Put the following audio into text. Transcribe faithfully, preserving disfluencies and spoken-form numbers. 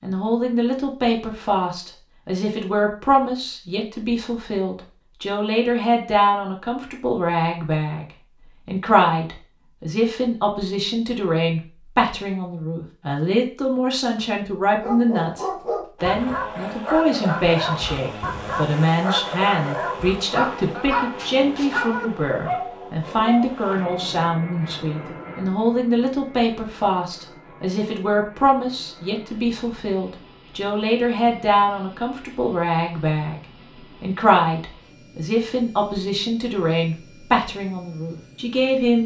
and holding the little paper fast, as if it were a promise yet to be fulfilled, Jo laid her head down on a comfortable rag bag and cried, as if in opposition to the rain pattering on the roof. A little more sunshine to ripen the nut. Then not a boy's impatient shake, but a man's hand reached up to pick it gently from the burr and find the kernel sound and sweet, and holding the little paper fast, as if it were a promise yet to be fulfilled, Jo laid her head down on a comfortable rag bag and cried, as if in opposition to the rain pattering on the roof. She gave him